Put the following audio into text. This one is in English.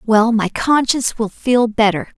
Well, my conscience will feel better.